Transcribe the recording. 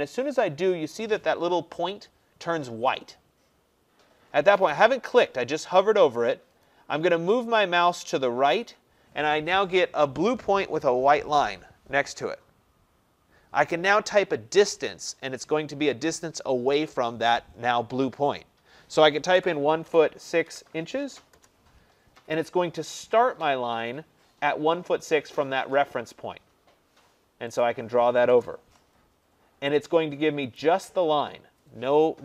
As soon as I do, you see that that little point turns white. At that point, I haven't clicked, I just hovered over it. I'm going to move my mouse to the right, and I now get a blue point with a white line next to it. I can now type a distance, and it's going to be a distance away from that now blue point. So I can type in 1 foot 6 inches, and it's going to start my line at 1 foot 6 from that reference point. And so I can draw that over. And it's going to give me just the line, no